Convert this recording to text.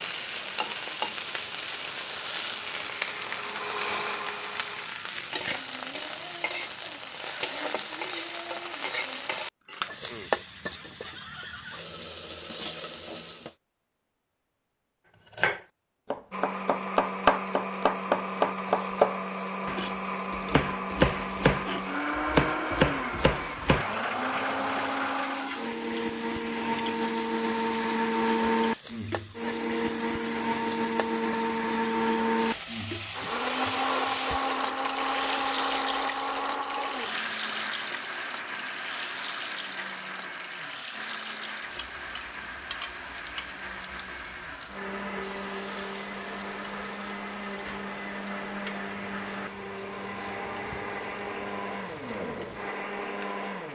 (no speech)